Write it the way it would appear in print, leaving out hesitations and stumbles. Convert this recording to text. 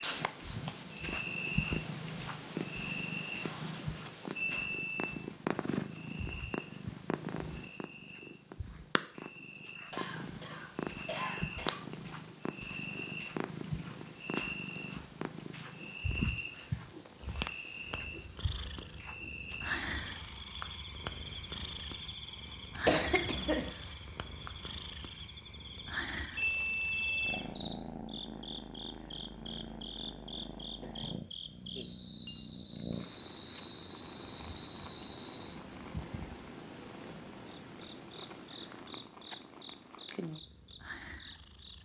Good.